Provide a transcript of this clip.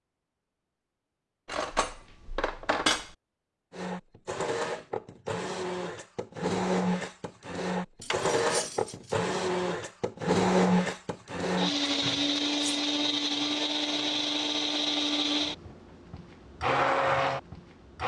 (no speech)